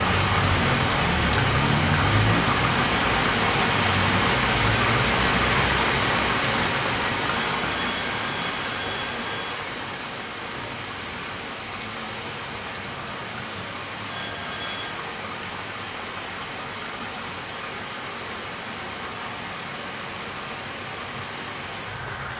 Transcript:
(no speech)